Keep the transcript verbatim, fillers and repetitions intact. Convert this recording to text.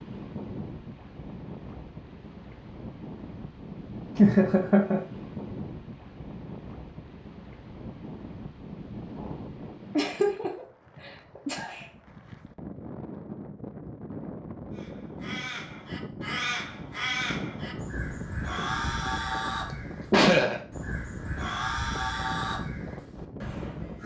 (no speech)